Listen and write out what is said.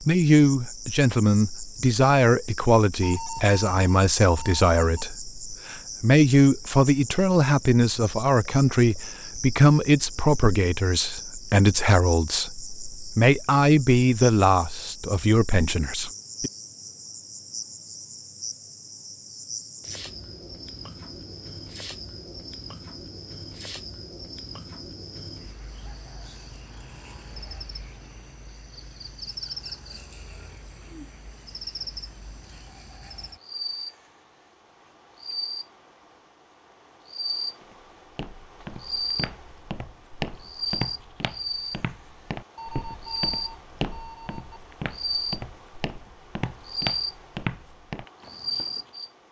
May you, gentlemen, desire equality as I myself desire it. May you, for the eternal happiness of our country, become its propagators and its heralds. May I be the last of your pensioners.